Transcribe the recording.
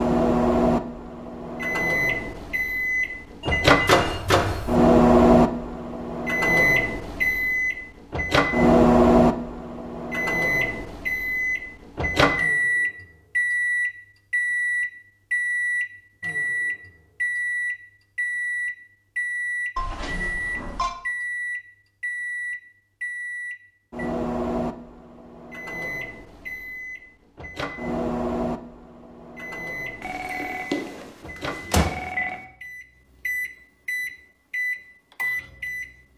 (no speech)